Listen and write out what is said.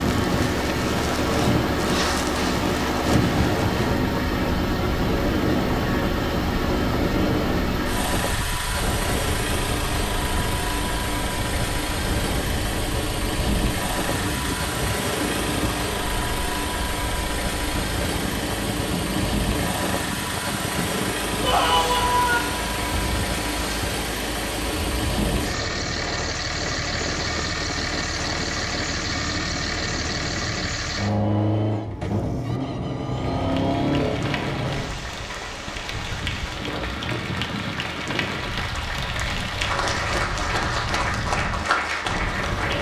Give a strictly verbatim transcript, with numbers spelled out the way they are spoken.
(no speech)